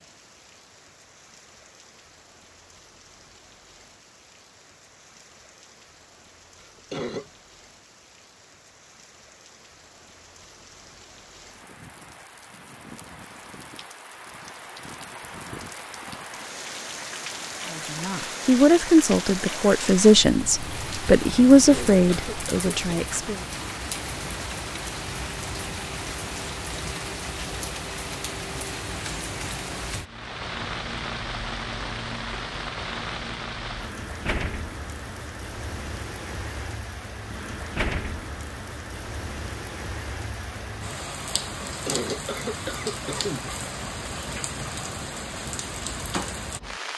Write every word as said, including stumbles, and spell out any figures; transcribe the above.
He would have consulted the court physicians, but he was afraid they would try experience.